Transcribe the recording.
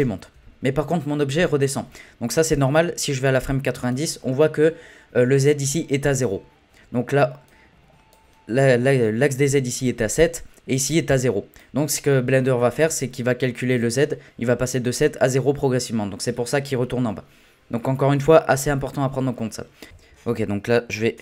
monte. Mais par contre mon objet redescend. Donc ça c'est normal, si je vais à la frame 90, on voit que le Z ici est à 0. Donc là, l'axe des Z ici est à 7 et ici est à 0. Donc ce que Blender va faire, c'est qu'il va calculer le Z, il va passer de 7 à 0 progressivement. Donc c'est pour ça qu'il retourne en bas. Donc encore une fois, assez important à prendre en compte ça. Ok, donc là je vais